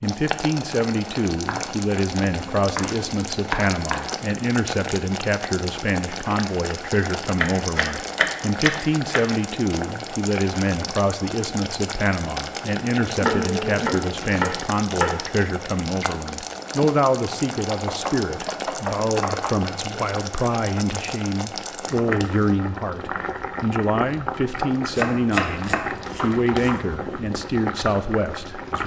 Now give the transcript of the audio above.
In 1572, he led his men across the Isthmus of Panama and intercepted and captured a Spanish convoy of treasure coming overland. In 1572, he led his men across the Isthmus of Panama and intercepted and captured a Spanish convoy of treasure coming overland. Know thou the secret of a spirit, bowed from its wild cry into shame, old yearning heart. In July 1579, he weighed anchor and steered southwest,